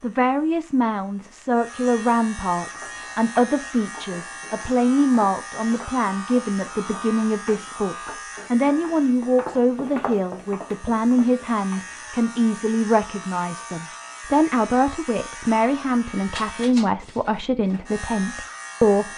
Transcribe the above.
The various mounds, circular ramparts, and other features are plainly marked on the plan given at the beginning of this book, and anyone who walks over the hill with the plan in his hand can easily recognise them. Then Alberta Wicks, Mary Hampton and Catherine West were ushered into the tent, for,